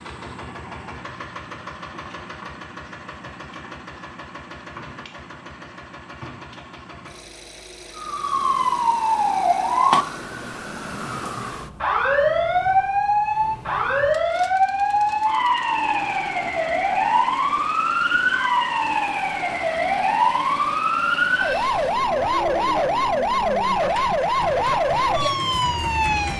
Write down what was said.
(no speech)